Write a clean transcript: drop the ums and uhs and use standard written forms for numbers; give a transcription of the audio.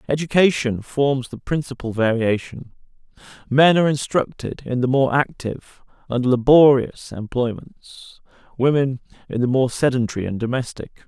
Education forms the principal variation. Men are instructed in the more active and laborious employments, women in the more sedentary and domestic.